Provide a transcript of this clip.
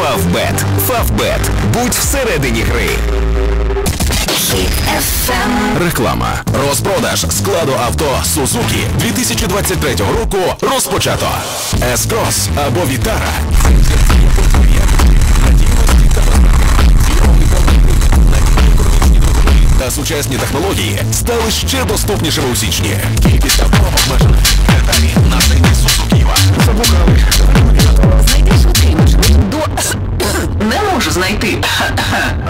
Favbet. Favbet. Будь всередині гри. Реклама. Розпродаж складу авто Suzuki 2023 року розпочато. S-Cross або Vitara. Та сучасні технології стали ще доступнішими у січні. Кількість авто обмежена. Деталі на сайті Suzuki. Заблукали. Знайди швидкий маршрут до... Не можу знайти.